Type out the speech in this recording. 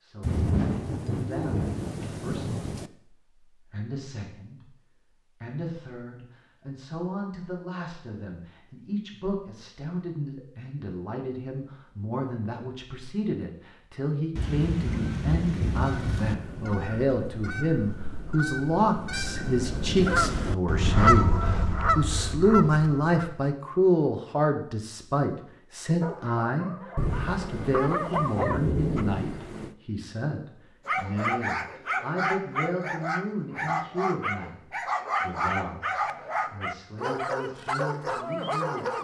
So that the first one, and the second, and the third, and so on to the last of them. And each book astounded and delighted him more than that which preceded it, till he came to the end of them. O hail to him whose locks his cheeks o'ershade, who slew my life by cruel hard despite. Said I, hast veiled the morn in night? He said, Nay, I but veiled the moon in hue of night. But thou, my slave,